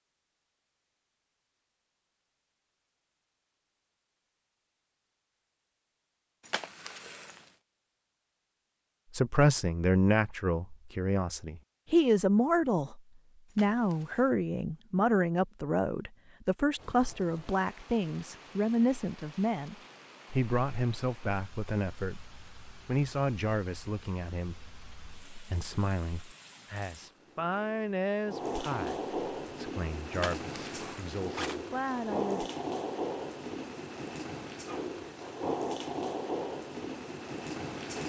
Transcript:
suppressing their natural curiosity. "He is immortal!" Now hurrying, muttering up the road, the first cluster of black things, reminiscent of men. He brought himself back with an effort when he saw Jarvis looking at him and smiling. "As fine as pie!" exclaimed Jarvis, exulting. "Glad I was..."